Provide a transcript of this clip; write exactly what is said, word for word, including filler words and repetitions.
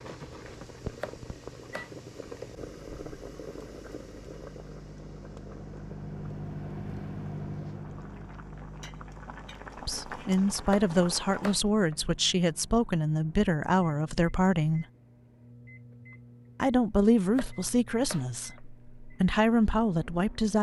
In spite of those heartless words which she had spoken in the bitter hour of their parting. "I don't believe Ruth will see Christmas," and Hiram Powlett wiped his